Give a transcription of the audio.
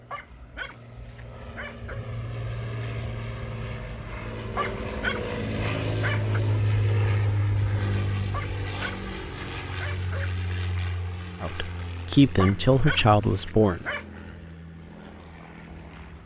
Keep them till her child was born.